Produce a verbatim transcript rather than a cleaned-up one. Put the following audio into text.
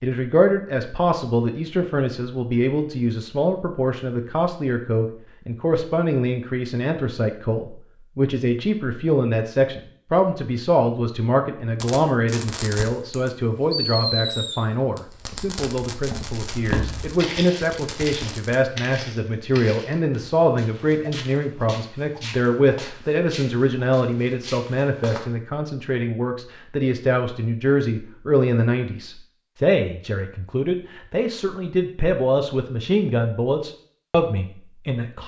It is regarded as possible that Eastern furnaces will be able to use a smaller proportion of the costlier coke and correspondingly increase in anthracite coal, which is a cheaper fuel in that section. The problem to be solved was to market an agglomerated material so as to avoid the drawbacks of fine ore. Simple though the principle appears, it was in its application to vast masses of material and in the solving of great engineering problems connected therewith that Edison's originality made itself manifest in the concentrating works that he established in New Jersey early in the nineties. Say, Jerry concluded, they certainly did pebble us with machine gun bullets. Bug me. In that